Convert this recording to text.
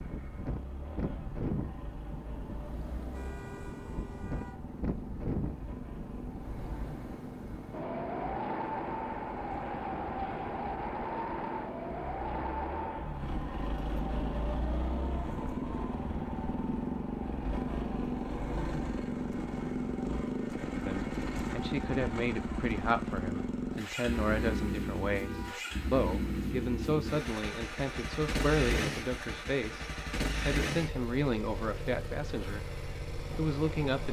She could have made it pretty hot for him, in 10 or a dozen different ways. Lo, given so suddenly and planted so squarely in the conductor's face, had it sent him reeling over a fat passenger, who was looking up